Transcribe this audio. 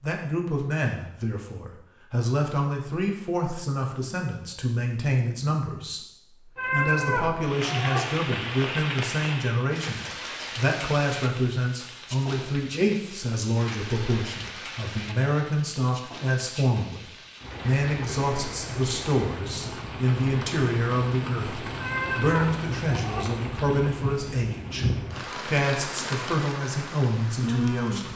That group of men, therefore, has left only 3/4 enough descendants to maintain its numbers. And as the population has doubled within the same generation, that class represents only 3/8 as large a proportion of the American stock as formerly. Man exhausts the stores in the interior of the earth, burns the treasures of the Carboniferous age, casts the fertilizing elements into the ocean,